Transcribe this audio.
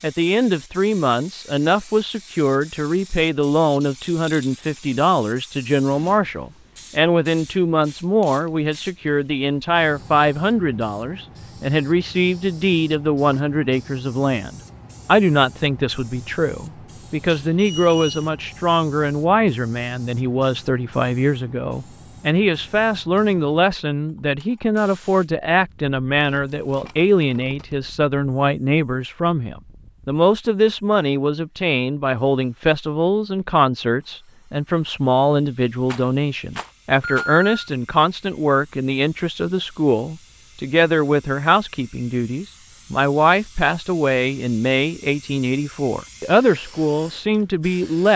At the end of 3 months, enough was secured to repay the loan of $250 to General Marshall, and within 2 months more we had secured the entire $500 and had received a deed of the 100 acres of land. I do not think this would be true, because the Negro is a much stronger and wiser man than he was 35 years ago, and he is fast learning the lesson that he cannot afford to act in a manner that will alienate his Southern white neighbors from him. The most of this money was obtained by holding festivals and concerts and from small individual donations. After earnest and constant work in the interest of the school, together with her housekeeping duties, my wife passed away in May 1884. The other schools seemed to be less